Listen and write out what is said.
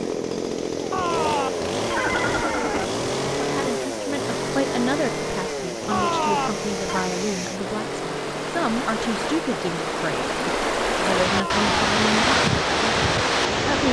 had an instrument of quite another capacity on which to accompany the violin of the blacksmith. Some are too stupid to be afraid. Others must be fine and